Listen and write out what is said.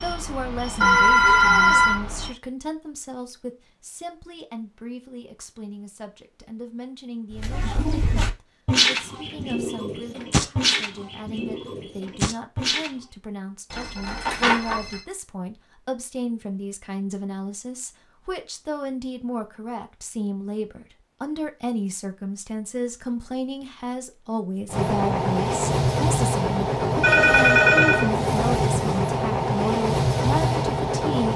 Those who are less engaged in these things should content themselves with simply and briefly explaining a subject and of mentioning the emotional depth, but speaking of some brilliant passage and adding that they do not pretend to pronounce judgment. When arrived at this point, abstain from these kinds of analysis, which, though indeed more correct, seem labored. Under any circumstances, complaining has always a bad place. Necessary, but from the eldest one's act in order neither to fatigue